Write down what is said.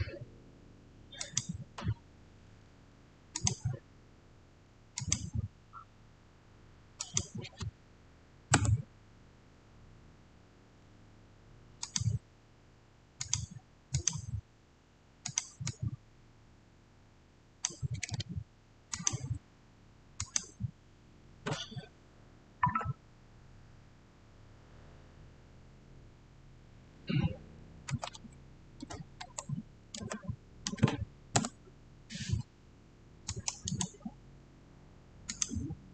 (no speech)